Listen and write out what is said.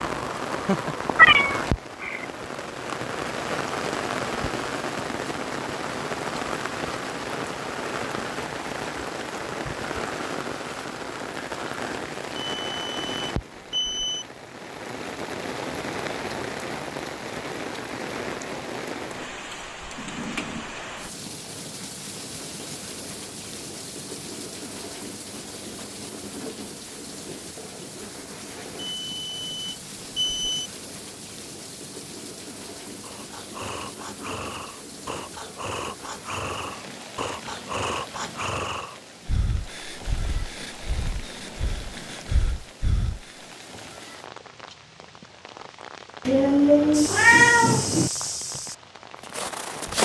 (no speech)